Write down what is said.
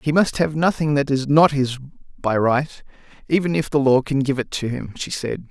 He must have nothing that is not his by right, even if the law can give it to him, she said.